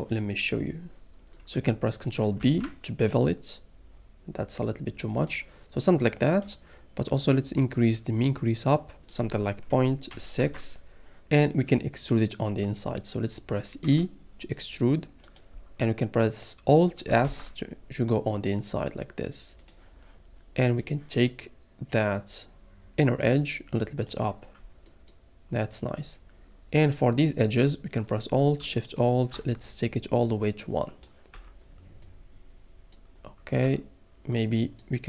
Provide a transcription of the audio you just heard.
Let me show you. So you can press Ctrl B to bevel it. That's a little bit too much. So something like that. But also let's increase the mean crease up, something like 0.6, and we can extrude it on the inside. So let's press E to extrude, and we can press Alt S to go on the inside like this. And we can take that inner edge a little bit up. That's nice. And for these edges, we can press Alt, Shift Alt, let's take it all the way to 1. Okay, maybe we can